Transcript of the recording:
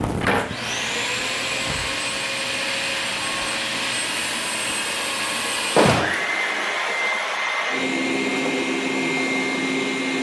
(no speech)